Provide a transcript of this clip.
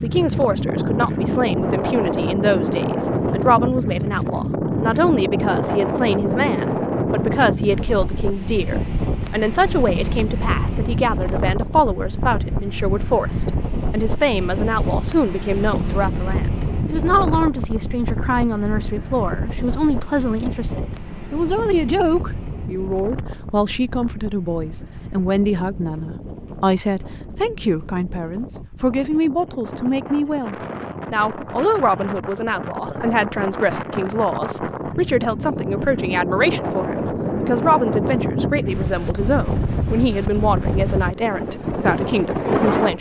The king's foresters could not be slain with impunity in those days, and Robin was made an outlaw, not only because he had slain his man, but because he had killed the king's deer. And in such a way it came to pass that he gathered a band of followers about him in Sherwood Forest, and his fame as an outlaw soon became known throughout the land. She was not alarmed to see a stranger crying on the nursery floor. She was only pleasantly interested. "It was only a joke," he roared, while she comforted her boys, and Wendy hugged Nana. "I said, 'Thank you, kind parents, for giving me bottles to make me well.'" Now, although Robin Hood was an outlaw and had transgressed the king's laws, Richard held something approaching admiration for him, because Robin's adventures greatly resembled his own, when he had been wandering as a knight-errant, without a kingdom or his